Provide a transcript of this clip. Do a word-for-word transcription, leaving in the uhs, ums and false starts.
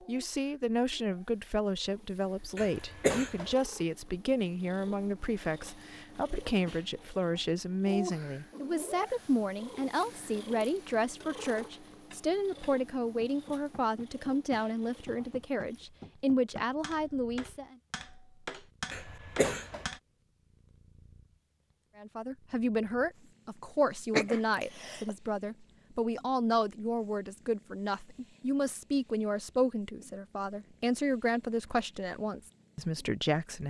You see, the notion of good fellowship develops late. You can just see its beginning here among the prefects. Up at Cambridge it flourishes amazingly. It was Sabbath morning, and Elsie, ready, dressed for church, stood in the portico waiting for her father to come down and lift her into the carriage, in which Adelheid, Louisa, and... Grandfather, have you been hurt? Of course you will deny it, said his brother. But we all know that your word is good for nothing. You must speak when you are spoken to, said her father. Answer your grandfather's question at once. Mister Jackson